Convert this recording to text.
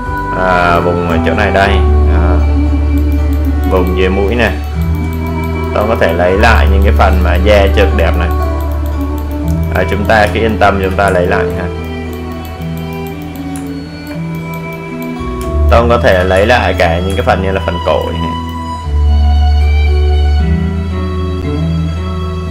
Vùng ở chỗ này đây, vùng dưới mũi này, tôi có thể lấy lại những cái phần mà da trượt đẹp này. Chúng ta cứ yên tâm, chúng ta lấy lại ha. Tôi có thể lấy lại cả những cái phần như là phần cổ này.